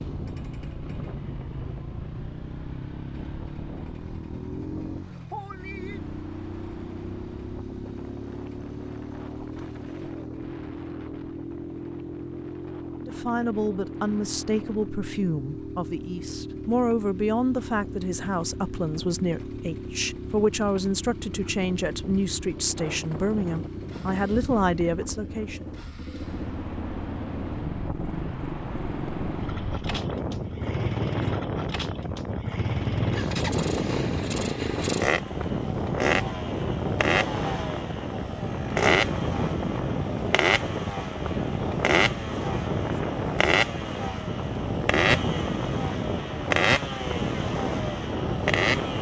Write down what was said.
Indefinable but unmistakable perfume of the East. Moreover, beyond the fact that his house, Uplands, was near H, for which I was instructed to change at New Street Station, Birmingham, I had little idea of its location.